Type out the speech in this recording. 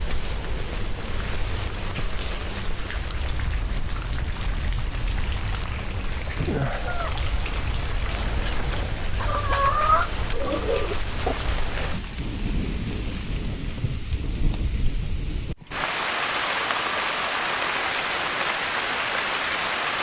(no speech)